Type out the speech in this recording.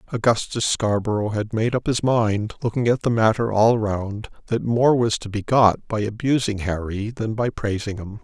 Augustus Scarborough had made up his mind, looking at the matter all round, that more was to be got by abusing Harry than by praising him.